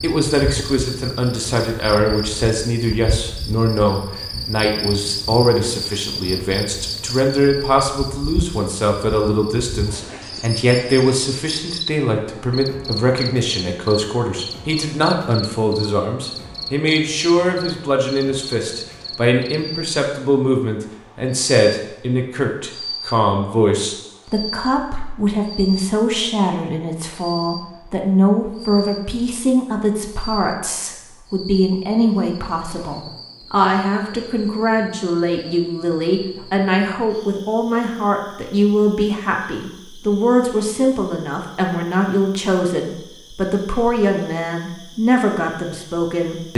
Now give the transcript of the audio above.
It was that exquisite and undecided hour which says neither yes nor no. Night was already sufficiently advanced to render it possible to lose oneself at a little distance, and yet there was sufficient daylight to permit of recognition at close quarters. He did not unfold his arms. He made sure of his bludgeon in his fist by an imperceptible movement and said in a curt, calm voice, "The cup would have been so shattered in its fall that no further piecing of its parts would be in any way possible. I have to congratulate you, Lily, and I hope with all my heart that you will be happy." The words were simple enough and were not ill-chosen, but the poor young man never got them spoken.